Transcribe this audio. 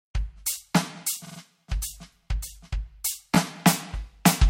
(no speech)